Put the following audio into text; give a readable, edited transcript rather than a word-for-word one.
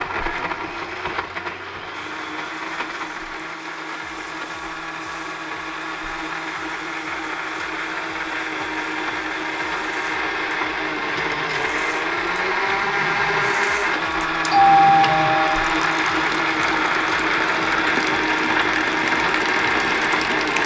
(no speech)